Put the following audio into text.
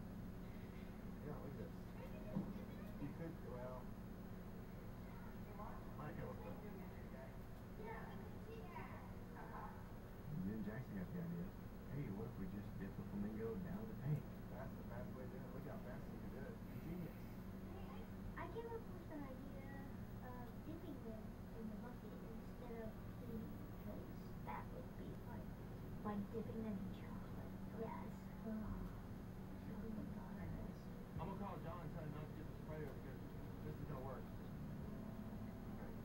Yeah, look at this. You could, well, might go with the... Then Jackson got the idea. Hey, what if we just dip the flamingo down the tank? That's the fast way to do it. Look how fast you can do it. Genius. I came up with an idea of dipping them in the bucket instead of eating, because that would be like dipping them in chocolate. Yes. I'm gonna call John and tell him not to get the spray over because this is gonna work.